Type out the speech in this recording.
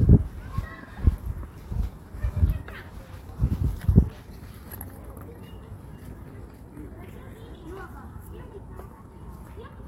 (no speech)